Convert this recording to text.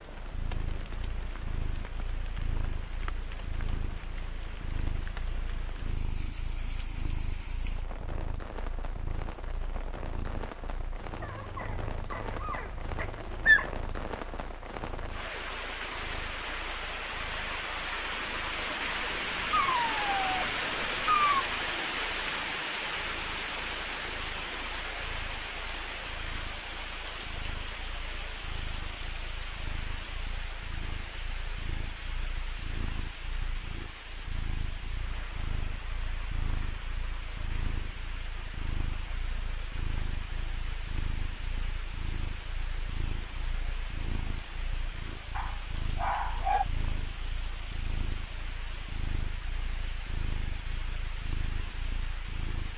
(no speech)